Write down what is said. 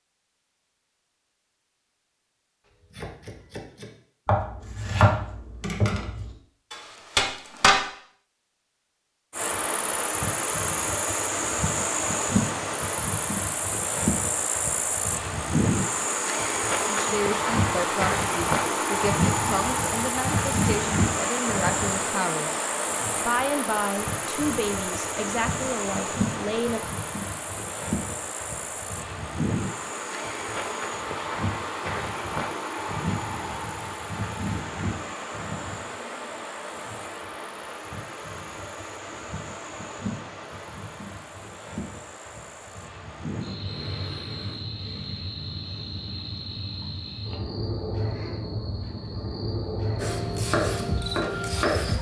Inspirations by prophecy, the gift of tongues, and the manifestation of other miraculous powers. By and by, 2 babies, exactly alike, lay in a